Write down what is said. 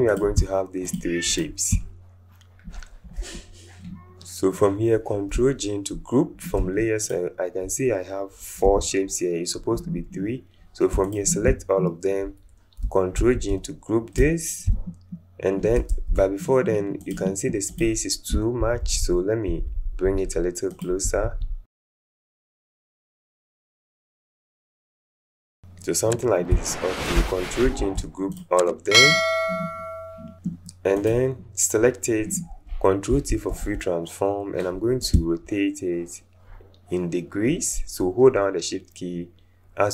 we are going to have these three shapes. So from here, Ctrl G to group from layers. I can see I have 4 shapes here. It's supposed to be 3. So from here, select all of them, Ctrl G to group this, and then before then you can see the space is too much, so let me bring it a little closer. So something like this. Okay, Ctrl G to group all of them, and then select it, Ctrl T for free transform, and I'm going to rotate it in degrees. So hold down the shift key